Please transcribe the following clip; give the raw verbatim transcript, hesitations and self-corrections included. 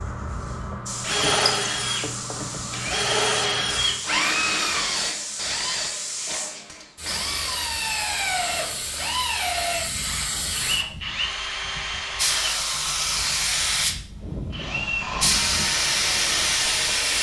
(no speech)